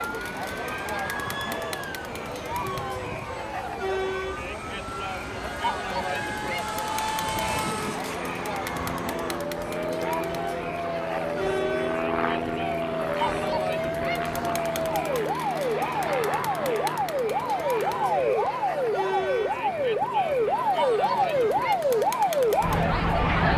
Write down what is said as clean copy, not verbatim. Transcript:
(no speech)